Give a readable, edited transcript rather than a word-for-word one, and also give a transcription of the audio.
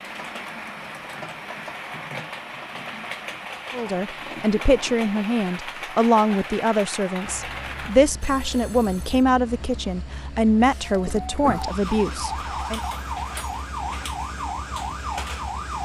And a pitcher in her hand, along with the other servants. This passionate woman came out of the kitchen and met her with a torrent of abuse.